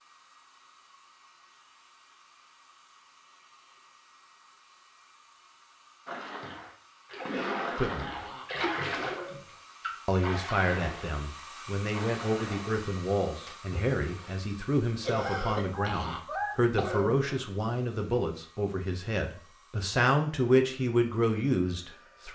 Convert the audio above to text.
Volley was fired at them when they went over the earthen walls, and Harry, as he threw himself upon the ground, heard the ferocious whine of the bullets over his head, a sound to which he would grow used